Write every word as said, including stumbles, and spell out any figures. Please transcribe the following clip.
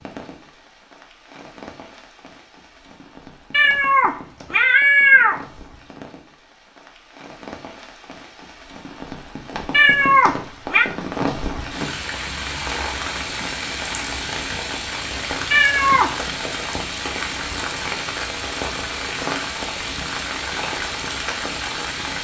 (no speech)